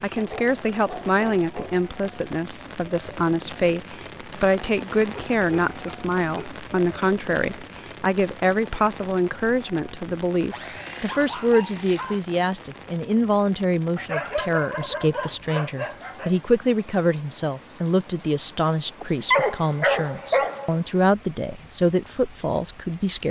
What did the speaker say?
I can scarcely help smiling at the implicitness of this honest faith, but I take good care not to smile. On the contrary, I give every possible encouragement to the belief. The first words of the ecclesiastic, an involuntary motion of terror escaped the stranger, but he quickly recovered himself and looked at the astonished priest with calm assurance. And throughout the day, so that footfalls could be scarcely